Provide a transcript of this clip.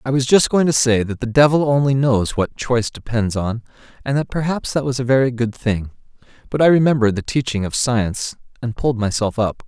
I was just going to say that the devil only knows what choice depends on, and that perhaps that was a very good thing. But I remembered the teaching of science and pulled myself up.